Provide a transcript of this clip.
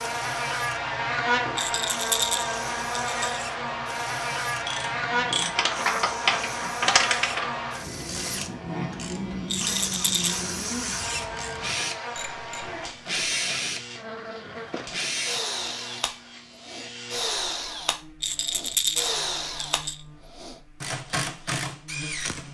(no speech)